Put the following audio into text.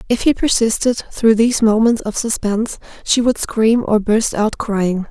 If he persisted through these moments of suspense, she would scream or burst out crying.